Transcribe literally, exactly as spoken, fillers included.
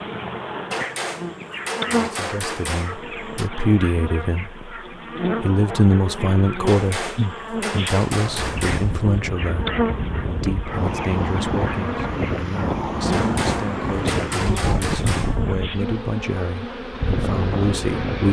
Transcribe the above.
Arrested him, repudiated him. He lived in the most violent quarter, and doubtless was influential there, and deep in its dangerous workings. The secret staircase at the where admitted by Jerry, and found Lucy